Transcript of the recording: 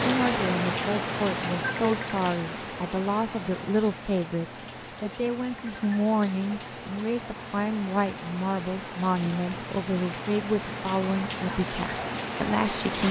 Marjorie and Miss Redcourt were so sorry at the loss of their little favorite that they went into mourning and raised a fine white marble monument over his grave with the following epitaph. At last she came